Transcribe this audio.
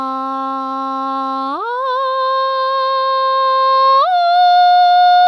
(no speech)